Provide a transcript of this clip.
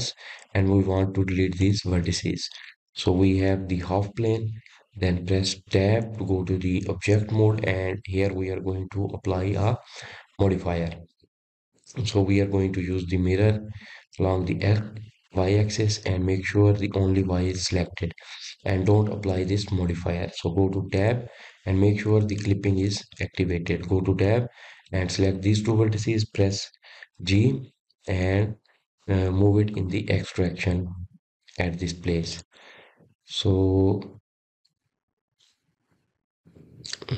and we want to delete these vertices. So we have the half plane, then press tab to go to the object mode, and here we are going to apply a modifier. So we are going to use the mirror along the y-axis and make sure the only y is selected, and don't apply this modifier. So go to tab and make sure the clipping is activated. Go to tab and select these two vertices, press G and move it in the X direction at this place. So